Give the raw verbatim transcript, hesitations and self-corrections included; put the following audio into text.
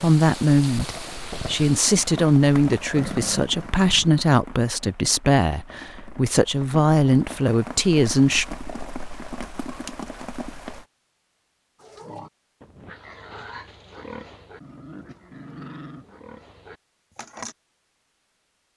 From that moment, she insisted on knowing the truth with such a passionate outburst of despair, with such a violent flow of tears and sh-